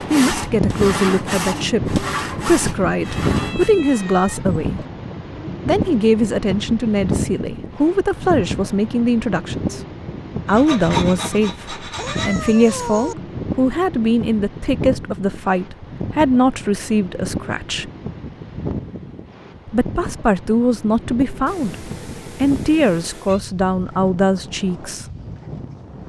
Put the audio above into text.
"We must get a closer look at that ship," Chris cried, putting his glass away. Then he gave his attention to Ned Seeley, who with a flourish was making the introductions. Owldown was safe, and Phileas Fogg, who had been in the thickest of the fight, had not received a scratch. But Passepartout was not to be found, and tears coursed down Aouda's cheeks.